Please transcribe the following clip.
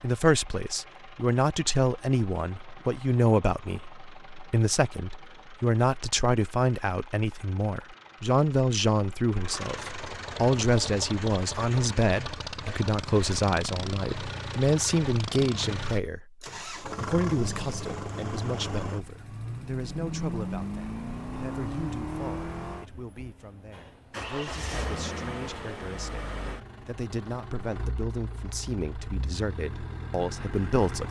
In the first place, you are not to tell anyone what you know about me. In the second, you are not to try to find out anything more. Jean Valjean threw himself, all dressed as he was, on his bed and could not close his eyes all night. The man seemed engaged in prayer, according to his custom, and was much bent over. There is no trouble about that. If ever you do fall, it will be from there. The voices had this strange characteristic, that they did not prevent the building from seeming to be deserted. Walls had been built of